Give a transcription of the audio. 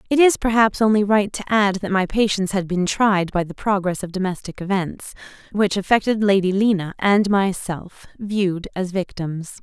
It is perhaps only right to add that my patience had been tried by the progress of domestic events, which affected Lady Lena and myself, viewed as victims.